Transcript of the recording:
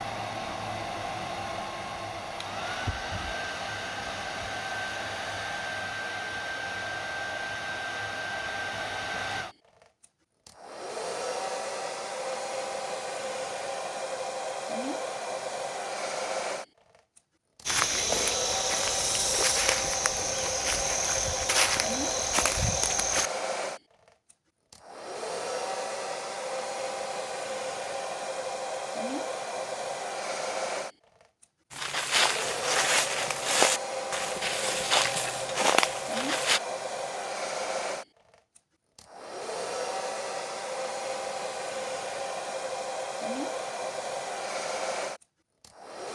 (no speech)